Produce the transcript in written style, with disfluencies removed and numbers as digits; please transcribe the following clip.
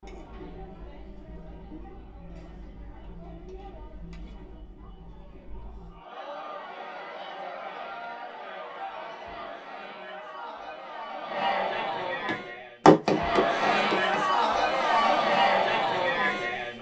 (no speech)